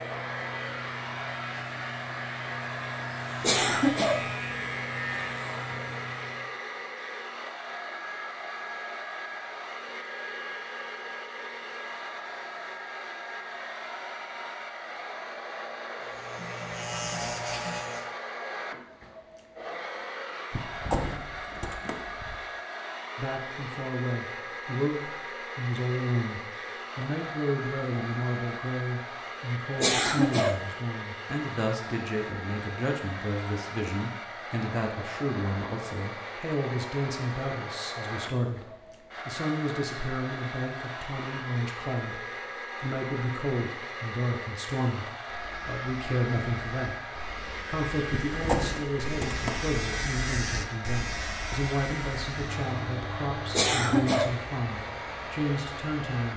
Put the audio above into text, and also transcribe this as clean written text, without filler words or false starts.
Back from far away, he woke and was all alone. The night rode away on the marble grey, and the cold snow was gone. And thus did Jacob make a judgment of this vision, and that a shrewd one also. Hail was dancing about us as we started. The sun was disappearing in a bank of tawny orange cloud. The night would be cold and dark and stormy, but we cared nothing for that. Conflict with the old stories headed and further in the intertaking then was enlivened by simple chat about crops and grains on the farm. James turned to me